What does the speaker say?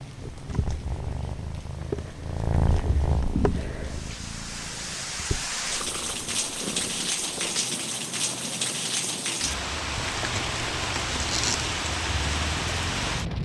(no speech)